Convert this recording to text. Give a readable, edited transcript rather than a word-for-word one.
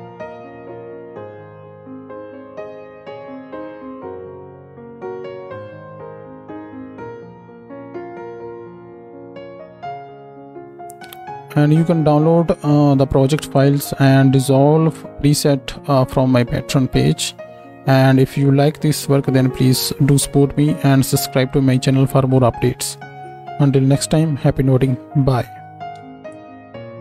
And you can download the project files and resolve preset from my Patreon page. And if you like this work, then please do support me and subscribe to my channel for more updates. Until next time, happy noding. Bye.